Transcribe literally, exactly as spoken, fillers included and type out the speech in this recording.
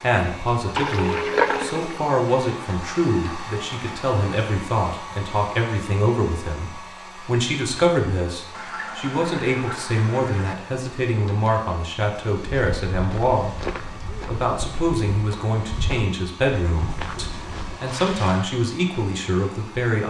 And, positively, so far was it from true that she could tell him every thought and talk everything over with him. When she discovered this, she wasn't able to say more than that hesitating remark on the chateau terrace at Amboise about supposing he was going to change his bedroom, and sometimes she was equally sure of the very